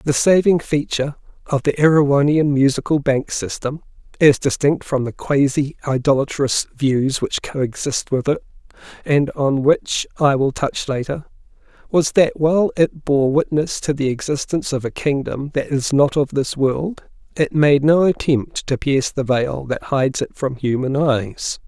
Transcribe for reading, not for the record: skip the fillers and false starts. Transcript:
The saving feature of the Erewhonian musical bank system is distinct from the quasi-idolatrous views which coexist with it, and on which I will touch later, was that while it bore witness to the existence of a kingdom that is not of this world, it made no attempt to pierce the veil that hides it from human eyes.